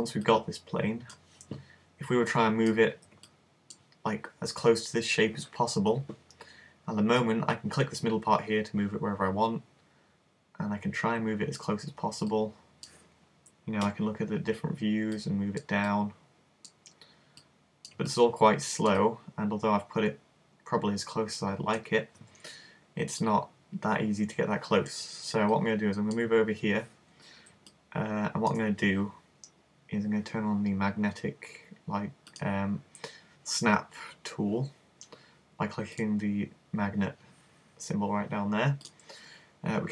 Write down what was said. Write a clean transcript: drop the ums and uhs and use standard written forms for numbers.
Once we've got this plane, if we were trying to move it like as close to this shape as possible, at the moment I can click this middle part here to move it wherever I want, and I can try and move it as close as possible. You know, I can look at the different views and move it down, but it's all quite slow, and although I've put it probably as close as I'd like it, it's not that easy to get that close. So what I'm going to do is I'm going to move over here, and what I'm going to do is I'm going to turn on the magnetic snap tool by clicking the magnet symbol right down there.